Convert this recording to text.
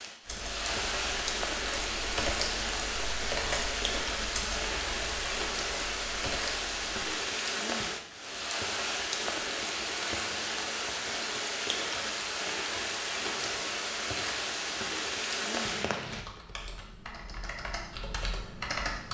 (no speech)